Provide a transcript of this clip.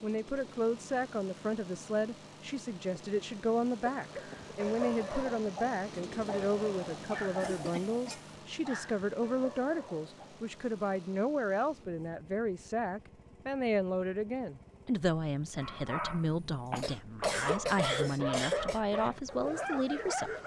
When they put a clothes sack on the front of the sled, she suggested it should go on the back. And when they had put it on the back and covered it over with a couple of other bundles, she discovered overlooked articles, which could abide nowhere else but in that very sack, and they unloaded again. And though I am sent hither to mill doll damn eyes, I have money enough to buy it off as well as the lady herself.